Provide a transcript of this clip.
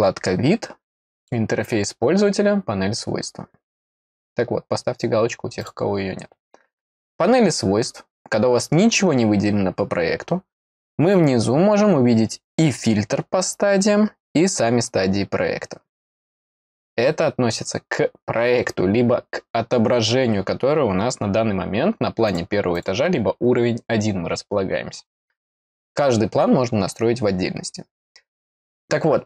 Вкладка «Вид», интерфейс пользователя, панель свойства. Так вот, поставьте галочку у тех, у кого ее нет. В панели свойств, когда у вас ничего не выделено по проекту, мы внизу можем увидеть и фильтр по стадиям, и сами стадии проекта. Это относится к проекту, либо к отображению, которое у нас на данный момент на плане первого этажа, либо уровень 1 мы располагаемся. Каждый план можно настроить в отдельности. Так вот,